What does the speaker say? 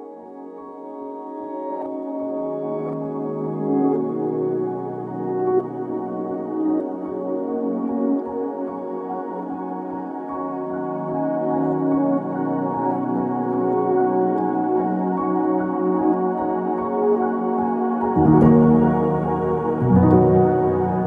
(no speech)